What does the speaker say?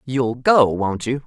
You'll go, won't you?